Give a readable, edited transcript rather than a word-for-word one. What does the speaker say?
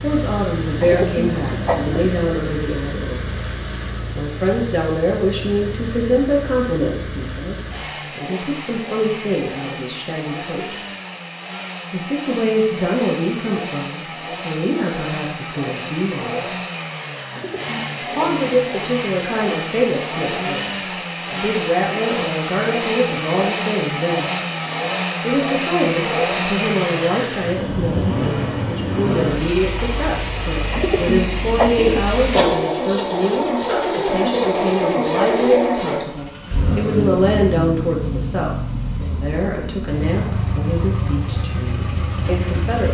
Towards autumn, the bear came back and lay down under the old oak. "My friends down there wish me to present their compliments," he said, and he did some funny things out of his shaggy coat. "Is this the way it's done where we come from? And we are perhaps as good as you are." Hogs of this particular kind are famous here. A big rattler or a garter snake is all the same to them. It was decided to put him on a light diet of milk, which proved an immediate success. Within 48 hours after his first meal, the patient became as lively as possible. It was in the land down towards the south. There I took a nap under the beech trees. His Confederate